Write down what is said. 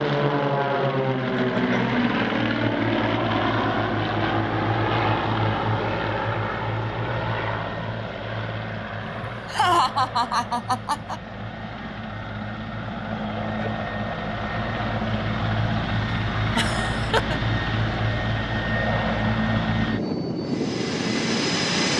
(no speech)